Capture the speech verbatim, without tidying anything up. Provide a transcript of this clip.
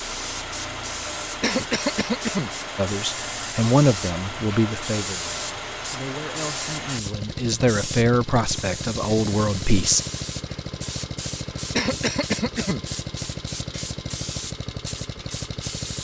others, and one of them will be the favored. Nowhere else in England is there a fairer prospect of old world peace.